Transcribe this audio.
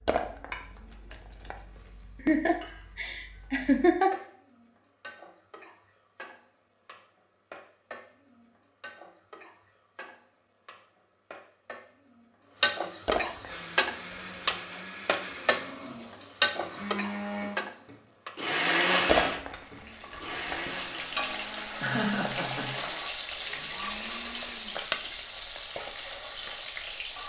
(no speech)